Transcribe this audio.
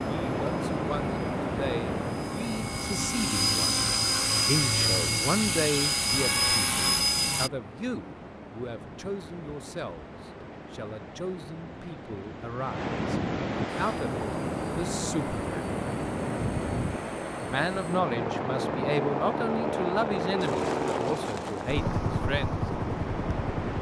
We once won today, we succeeding one. We shall one day be a people. Out of you who have chosen yourselves shall a chosen people arise. Out of it, the Superman. A man of knowledge must be able not only to love his enemies, but also to hate his friends.